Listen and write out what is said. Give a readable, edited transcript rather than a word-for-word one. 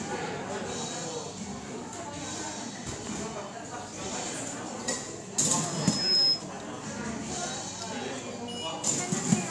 (no speech)